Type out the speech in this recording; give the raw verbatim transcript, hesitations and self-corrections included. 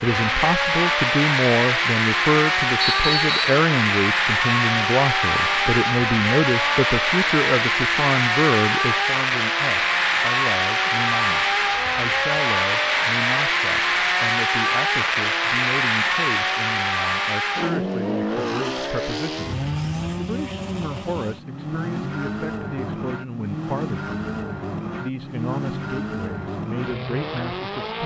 It is impossible to do more than refer to the supposed Aryan roots contained in the glossary, but it may be noticed that the future of the Kufan verb is formed in s, I love, Nunana, I shall love, Nunasha, and that the apostrophes denoting case in the noun are curiously like the Greek prepositions. The British steamer Horace experienced the effect of the explosion when farther from it. These enormous gateways, made of great masses of